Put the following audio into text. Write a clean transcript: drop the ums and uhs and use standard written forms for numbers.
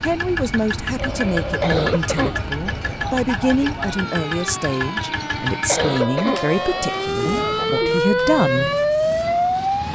Henry was most happy to make it more intelligible by beginning at an earlier stage and explaining very particularly what he had done.